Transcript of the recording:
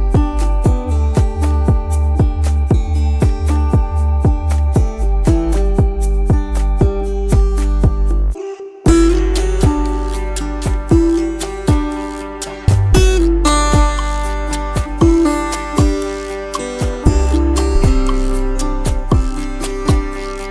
(no speech)